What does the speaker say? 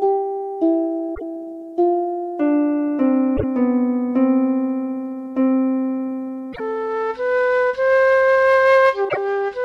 (no speech)